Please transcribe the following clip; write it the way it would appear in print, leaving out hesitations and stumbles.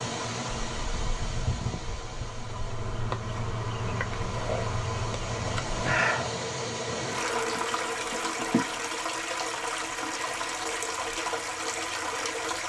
(no speech)